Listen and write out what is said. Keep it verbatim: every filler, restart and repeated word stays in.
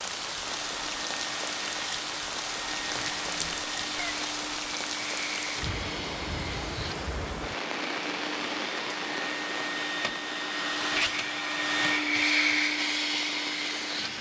(no speech)